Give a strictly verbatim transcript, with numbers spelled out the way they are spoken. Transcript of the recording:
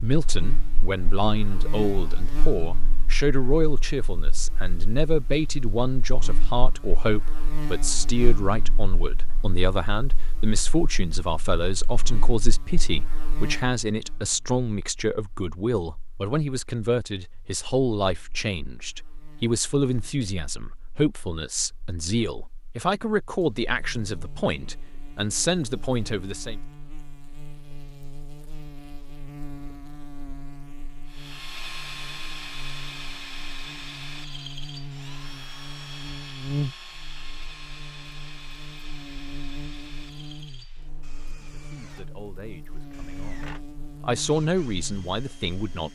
Milton, when blind, old, and poor, showed a royal cheerfulness, and never bated one jot of heart or hope, but steered right onward. On the other hand, the misfortunes of our fellows often causes pity, which has in it a strong mixture of goodwill. But when he was converted, his whole life changed. He was full of enthusiasm, hopefulness, and zeal. If I could record the actions of the point, and send the point over the same... that old age was coming on. I saw no reason why the thing would not